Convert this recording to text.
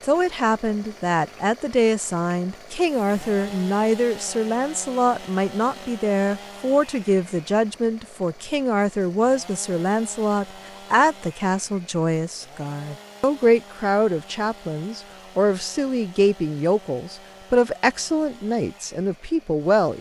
So it happened that, at the day assigned, King Arthur neither Sir Lancelot might not be there for to give the judgment, for King Arthur was with Sir Lancelot at the Castle Joyous Gard. No great crowd of chaplains, or of silly gaping yokels, but of excellent knights and of people well